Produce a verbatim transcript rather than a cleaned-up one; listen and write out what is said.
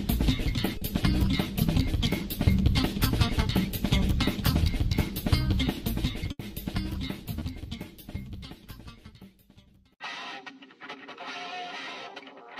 (no speech)